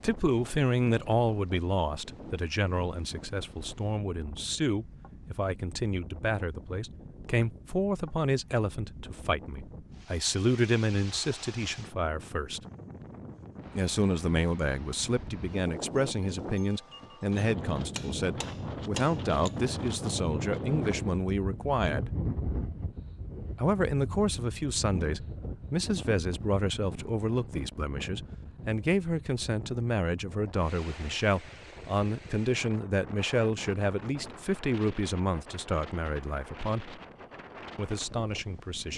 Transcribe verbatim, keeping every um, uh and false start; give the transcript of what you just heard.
Tipu, fearing that all would be lost, that a general and successful storm would ensue if I continued to batter the place, came forth upon his elephant to fight me. I saluted him and insisted he should fire first. As soon as the mailbag was slipped, he began expressing his opinions, and the head constable said, "Without doubt, this is the soldier Englishman we required." However, in the course of a few Sundays, Missus Vezzis brought herself to overlook these blemishes, and gave her consent to the marriage of her daughter with Michel, on condition that Michel should have at least fifty rupees a month to start married life upon, with astonishing precision.